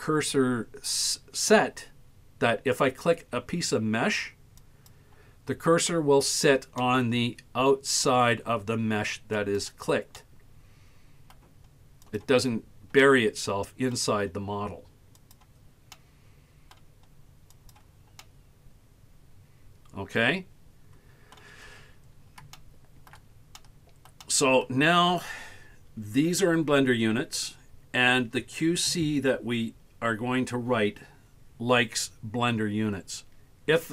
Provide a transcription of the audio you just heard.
cursor set that if I click a piece of mesh, the cursor will sit on the outside of the mesh that is clicked. It doesn't bury itself inside the model. Okay? So now these are in Blender units, and the QC that we are going to write likes Blender units. If